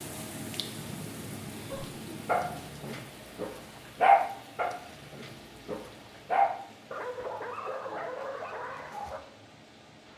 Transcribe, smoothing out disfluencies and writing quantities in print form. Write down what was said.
(no speech)